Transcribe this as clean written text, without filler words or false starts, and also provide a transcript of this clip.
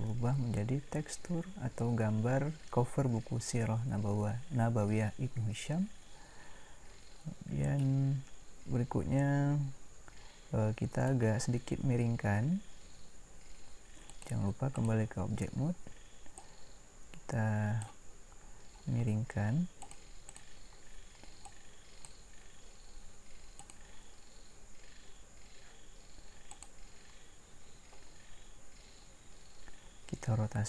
berubah menjadi tekstur atau gambar cover buku Sirah Nabawiyah Ibnu Hisham. Dan berikutnya kita agak sedikit miringkan. Jangan lupa kembali ke object mode, kita miringkan. Kita rotasi.